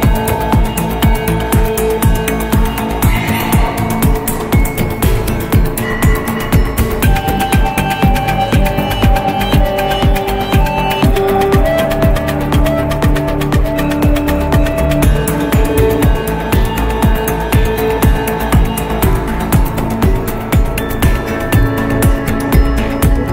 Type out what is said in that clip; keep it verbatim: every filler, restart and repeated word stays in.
(no speech)